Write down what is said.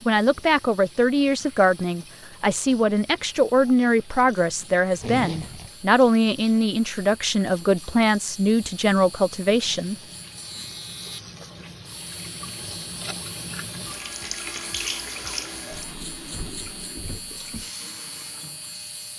When I look back over 30 years of gardening, I see what an extraordinary progress there has been, not only in the introduction of good plants new to general cultivation,